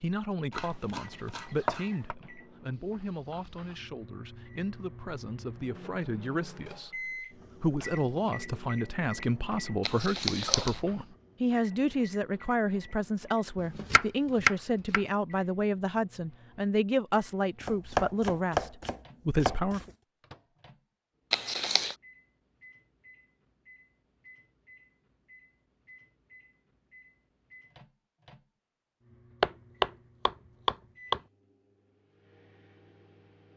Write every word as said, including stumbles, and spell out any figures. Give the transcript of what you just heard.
He not only caught the monster, but tamed him, and bore him aloft on his shoulders into the presence of the affrighted Eurystheus, who was at a loss to find a task impossible for Hercules to perform. He has duties that require his presence elsewhere. The English are said to be out by the way of the Hudson, and they give us light troops but little rest. With his powerful